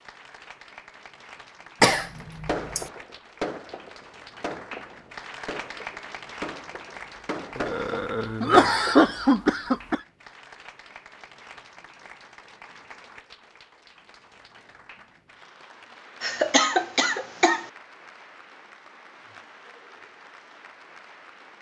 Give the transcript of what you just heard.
(no speech)